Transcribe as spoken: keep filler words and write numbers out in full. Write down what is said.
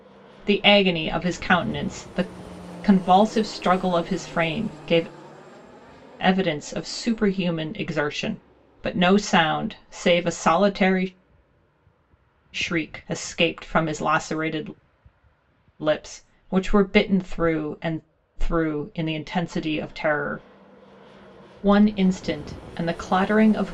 The agony of his countenance, the convulsive struggle of his frame, gave evidence of superhuman exertion, but no sound, save a solitary shriek, escaped from his lacerated lips, which were bitten through and through in the intensity of terror. One instant, and the clattering of